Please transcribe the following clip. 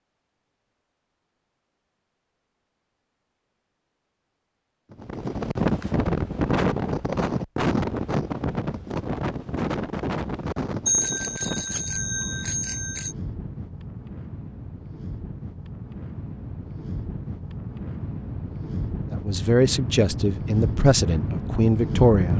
That was very suggestive in the precedent of Queen Victoria